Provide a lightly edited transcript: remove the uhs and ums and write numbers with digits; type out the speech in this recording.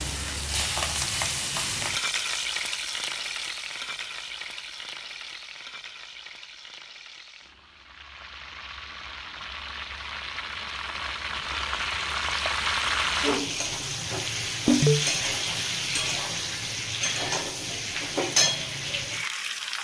(no speech)